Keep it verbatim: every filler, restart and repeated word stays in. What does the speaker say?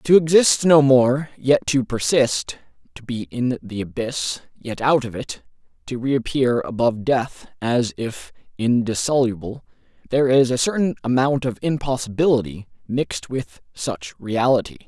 To exist no more, yet to persist, to be in the abyss, yet out of it, to reappear above death as if indissoluble, there is a certain amount of impossibility mixed with such reality.